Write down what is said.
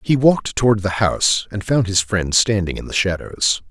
He walked toward the house and found his friend standing in the shadows.